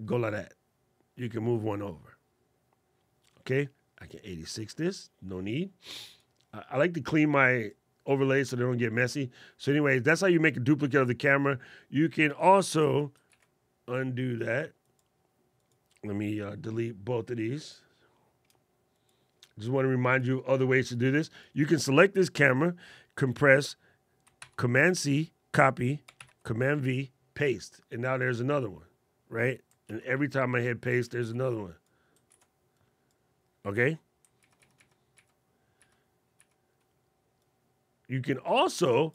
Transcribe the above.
go like that. You can move one over. Okay, I can 86 this, no need. I like to clean my overlays so they don't get messy. So anyways, that's how you make a duplicate of the camera. You can also undo that. Let me delete both of these. Just want to remind you of other ways to do this. You can select this camera, compress, Command-C, copy, Command-V, paste. And now there's another one, right? And every time I hit paste, there's another one. Okay? You can also